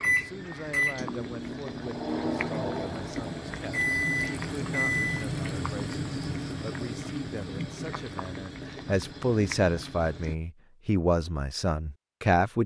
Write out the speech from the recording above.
As soon as I arrived, I went forthwith to the stall where my son was kept. He could not return my embraces, but received them in such a manner as fully satisfied me he was my son. Calf, which